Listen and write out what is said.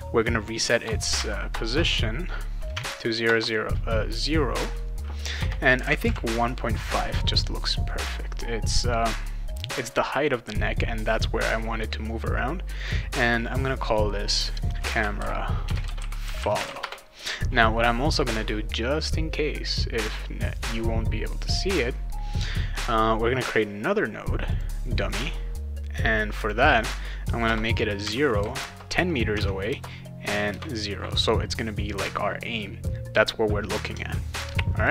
we're going to reset its position to 0, 0, 0, and I think 1.5 just looks perfect. It's the height of the neck, and that's where I want it to move around, and I'm going to call this camera follow. Now what I'm also going to do, just in case if you won't be able to see it, we're going to create another node, dummy, and for that I'm going to make it a 0, 10 meters away, and 0. So it's going to be like our aim. That's what we're looking at.